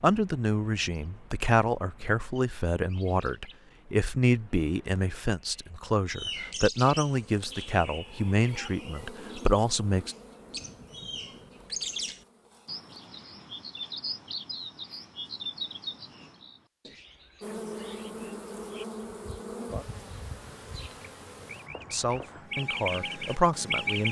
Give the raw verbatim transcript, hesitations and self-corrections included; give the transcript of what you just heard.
Under the new regime, the cattle are carefully fed and watered, if need be in a fenced enclosure that not only gives the cattle humane treatment, but also makes self and car approximately in